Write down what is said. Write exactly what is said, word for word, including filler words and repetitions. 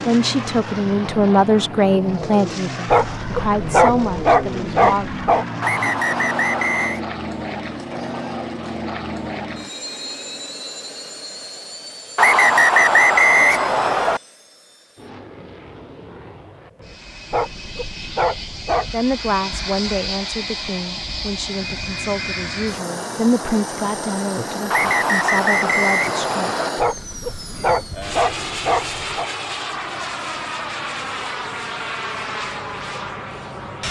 Then she took it and went to her mother's grave and planted it there, and cried so much that it was watered. Then the glass one day answered the king when she went to consult it as usual. Then the prince got down and looked at her foot and saw by the blood that she